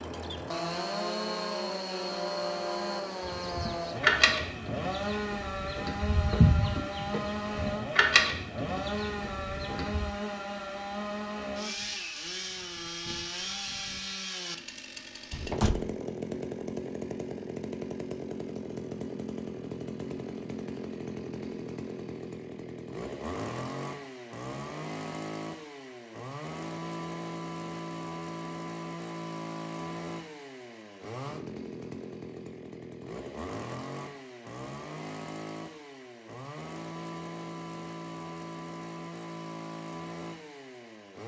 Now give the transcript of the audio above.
(no speech)